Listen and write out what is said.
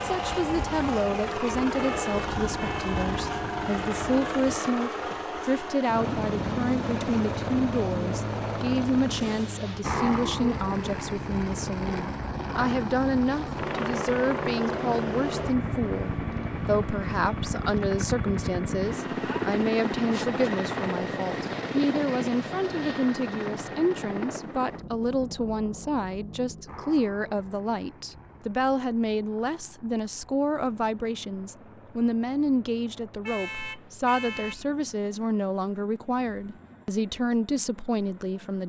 Such was the tableau that presented itself to the spectators, as the sulphurous smoke, drifted out by the current between the two doors, gave them a chance of distinguishing objects within the saloon. I have done enough to deserve being called worse than fool, though perhaps, under the circumstances, I may obtain forgiveness for my fault. Neither was in front of the contiguous entrance, but a little to one side, just clear of the light. The bell had made less than a score of vibrations when the men engaged at the rope saw that their services were no longer required. As he turned disappointedly from the